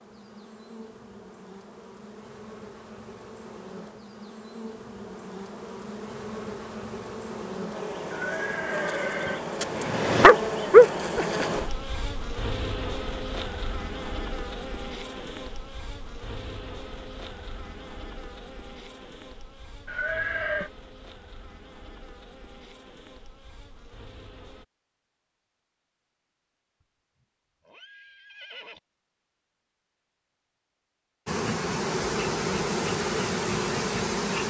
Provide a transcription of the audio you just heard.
(no speech)